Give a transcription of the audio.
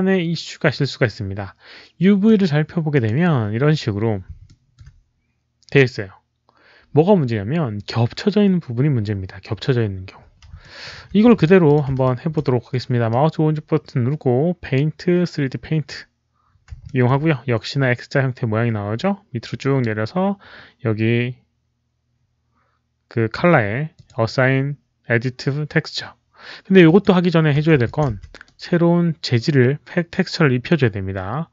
이슈가 있을 수가 있습니다. UV를 살펴보게 되면 이런 식으로 되어 있어요. 뭐가 문제냐면 겹쳐져 있는 부분이 문제입니다. 겹쳐져 있는 경우. 이걸 그대로 한번 해보도록 하겠습니다. 마우스 오른쪽 버튼 누르고 페인트, 3D 페인트 이용하고요. 역시나 X자 형태 모양이 나오죠. 밑으로 쭉 내려서 여기 그 컬러에 Assign, Edit, Texture. 근데 이것도 하기 전에 해줘야 될 건 새로운 재질을 텍스처를 입혀줘야 됩니다.